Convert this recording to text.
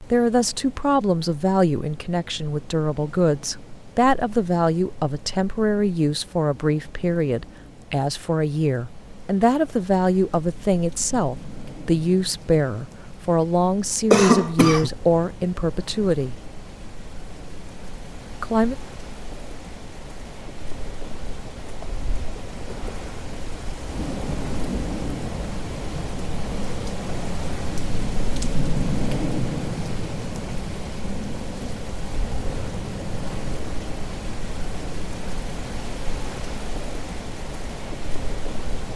There are thus two problems of value in connection with durable goods. That of the value of a temporary use for a brief period, as for a year, and that of the value of a thing itself, the use bearer, for a long series of years or in perpetuity. Climate